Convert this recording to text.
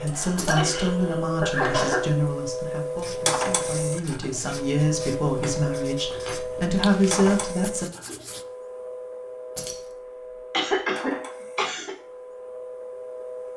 And sometimes stole the margin as his generals to have bought himself an annuity some years before his marriage, and to have reserved that supply.